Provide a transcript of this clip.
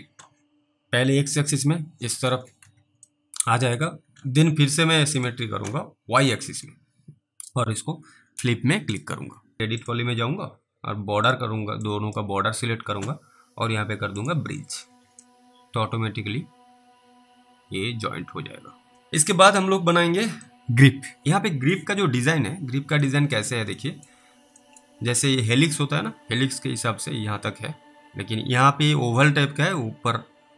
पहले x axis में इस तरफ आ जाएगा, देन फिर से मैं सिमेट्री करूँगा वाई एक्सिस में और इसको फ्लिप में क्लिक करूँगा। एडिट पॉली में जाऊँगा और बॉर्डर करूँगा, दोनों का बॉर्डर सिलेक्ट करूँगा और यहाँ पे कर दूँगा ब्रिज, तो ऑटोमेटिकली ये जॉइंट हो जाएगा। इसके बाद हम लोग बनाएंगे ग्रिप। यहाँ पे ग्रिप का जो डिज़ाइन है, ग्रिप का डिज़ाइन कैसे है देखिए, जैसे ये हेलिक्स होता है ना, हेलिक्स के हिसाब से यहाँ तक है, लेकिन यहाँ पे ओवल टाइप का है, ऊपर